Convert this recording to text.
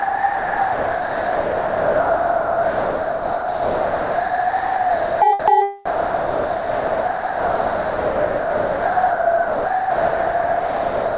(no speech)